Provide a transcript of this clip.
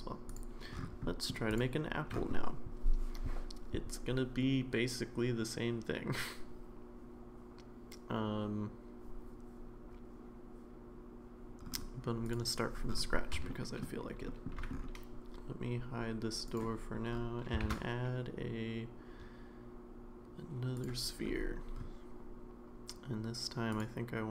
Well, let's try to make an apple now. It's gonna be basically the same thing. But I'm gonna start from scratch because I feel like it. Let me hide this door for now and add another sphere. And this time I think I want